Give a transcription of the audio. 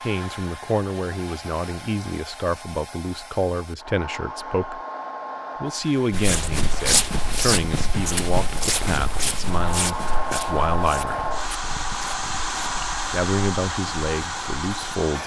Haynes, from the corner where he was nodding easily, a scarf about the loose collar of his tennis shirt, spoke. "We'll see you again," Haynes said, turning as Stephen walked up the path, smiling at wild eyebrows gathering about his leg, the loose folds